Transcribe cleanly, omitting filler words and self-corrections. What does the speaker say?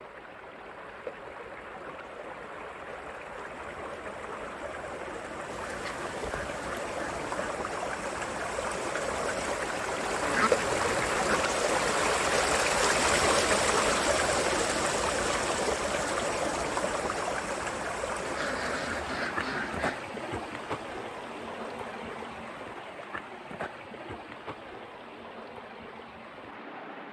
(no speech)